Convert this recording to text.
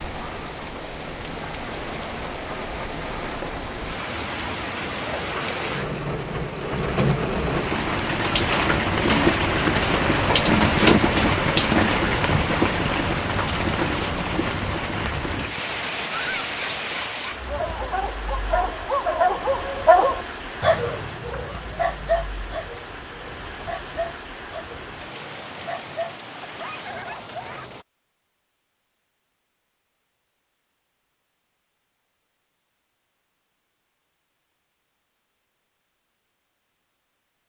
(no speech)